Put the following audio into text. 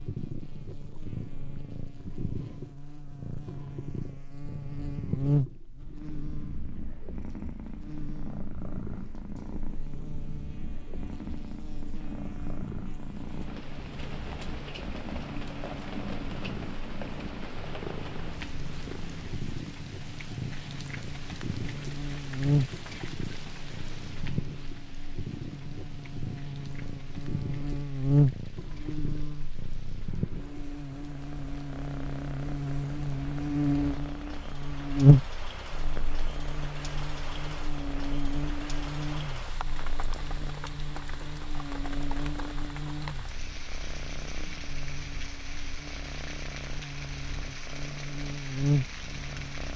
(no speech)